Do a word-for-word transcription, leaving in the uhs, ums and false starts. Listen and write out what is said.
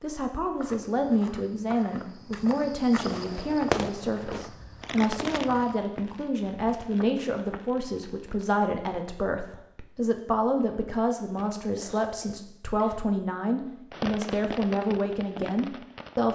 This hypothesis led me to examine with more attention the appearance of the surface, and I soon arrived at a conclusion as to the nature of the forces which presided at its birth. Does it follow that because the monster has slept since twelve twenty-nine, he must therefore never waken again?